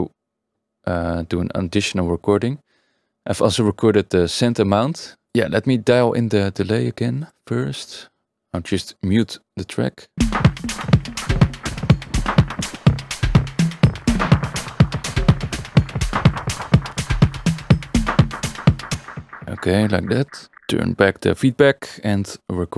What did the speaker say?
do an additional recording. I've also recorded the send amount. Yeah, let me dial in the delay again first. I'll just mute the track. Okay, like that. Turn back the feedback and record.